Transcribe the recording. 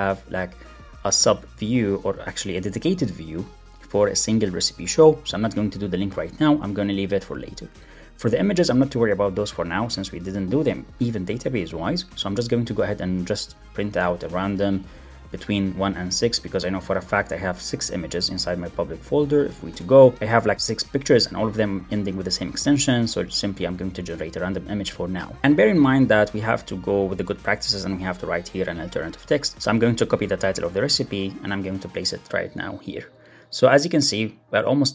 have like a sub view, or actually a dedicated view for a single recipe show. So I'm not going to do the link right now. I'm going to leave it for later. For the images, I'm not too worried about those for now, since we didn't do them even database wise. So I'm just going to go ahead and just print out a random between 1 and 6, because I know for a fact I have 6 images inside my public folder. If we to go, I have like 6 pictures and all of them ending with the same extension. So simply I'm going to generate a random image for now. And bear in mind that we have to go with the good practices and we have to write here an alternative text. So I'm going to copy the title of the recipe and I'm going to place it right now here. So as you can see, we're almost